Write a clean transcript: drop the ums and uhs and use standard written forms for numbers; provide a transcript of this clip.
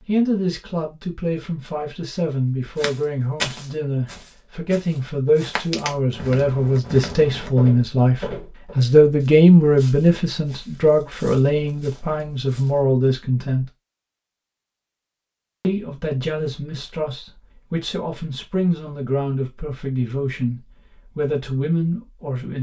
He entered his club to play from 5 to 7 before going home to dinner, forgetting for those 2 hours whatever was distasteful in his life, as though the game were a beneficent drug for allaying the pangs of moral discontent. Of that jealous mistrust which so often springs on the ground of perfect devotion, whether to women or to